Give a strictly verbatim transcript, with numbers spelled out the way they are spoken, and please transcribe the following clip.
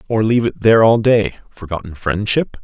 Or leave it there all day? Forgotten friendship?